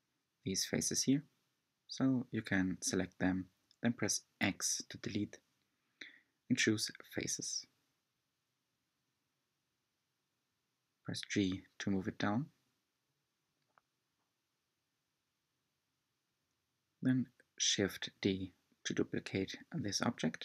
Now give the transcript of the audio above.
these faces here. So you can select them, then press X to delete and choose faces. Press G to move it down. Then Shift D to duplicate this object.